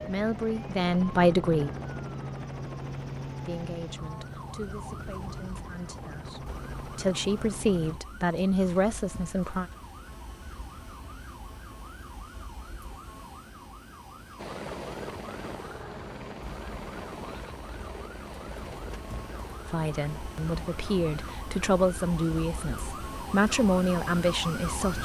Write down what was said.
Melbury, then, by a degree. The engagement to this acquaintance and to that, till she perceived that in his restlessness and pride would have appeared to trouble some dubiousness. Matrimonial ambition is such